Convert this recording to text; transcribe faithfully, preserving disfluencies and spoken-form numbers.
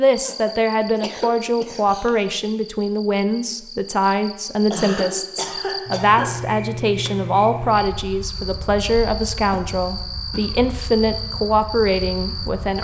this that there had been a cordial cooperation between the winds, the tides, and the tempests, a vast agitation of all prodigies for the pleasure of a scoundrel, the infinite cooperating with an